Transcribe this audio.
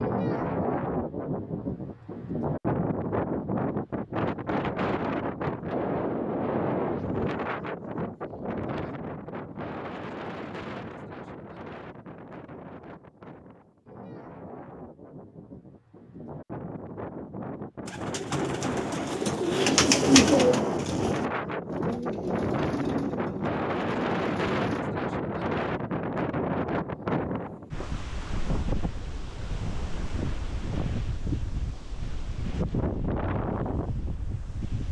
(no speech)